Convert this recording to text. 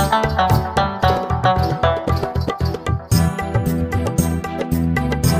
(no speech)